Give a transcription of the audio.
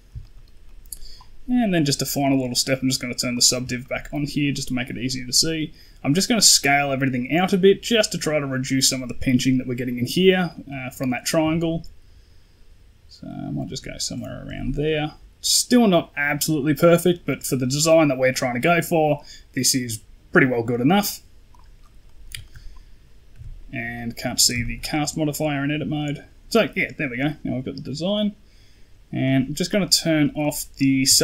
And then just a final little step, I'm just going to turn the subdiv back on here just to make it easier to see. I'm just going to scale everything out a bit just to try to reduce some of the pinching that we're getting in here from that triangle. So I might just go somewhere around there. Still not absolutely perfect, but for the design that we're trying to go for, this is pretty well good enough. And can't see the cast modifier in edit mode. So yeah, there we go. Now we've got the design. And I'm just going to turn off the